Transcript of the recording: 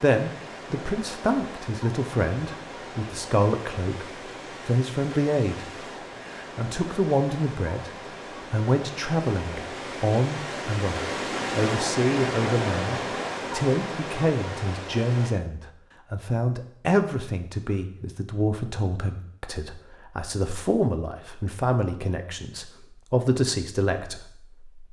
Then the prince thanked his little friend with the scarlet cloak for his friendly aid, and took the wand and the bread, and went travelling on and on, over sea and over land, till he came to his journey's end, and found everything to be as the dwarf had told him, as to the former life and family connections of the deceased elector.